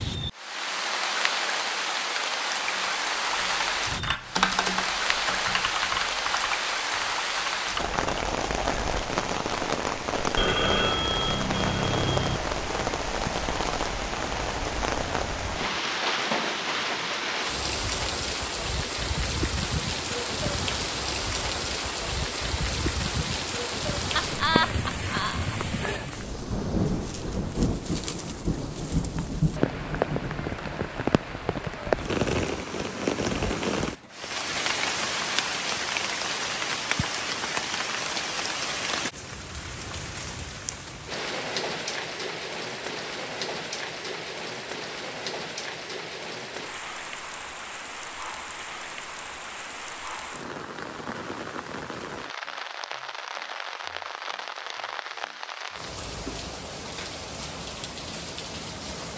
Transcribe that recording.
(no speech)